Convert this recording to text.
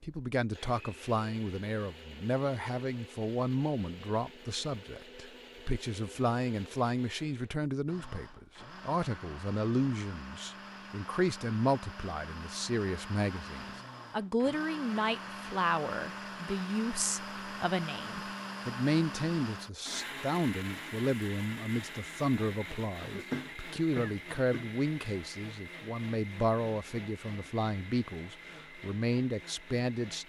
People began to talk of flying with an air of never having for one moment dropped the subject. Pictures of flying and flying machines returned to the newspapers. Articles and allusions increased and multiplied in the serious magazines. A glittering night flower, the use of a name. It maintained its astounding equilibrium amidst the thunder of applause. Peculiarly curved wing cases, if one may borrow a figure from the flying beetles, remained expanded